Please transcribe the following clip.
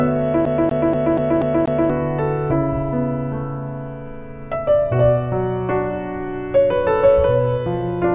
(no speech)